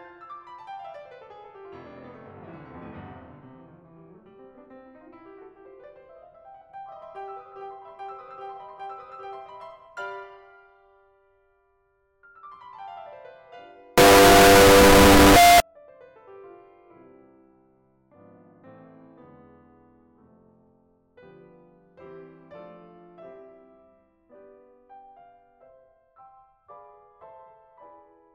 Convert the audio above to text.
(no speech)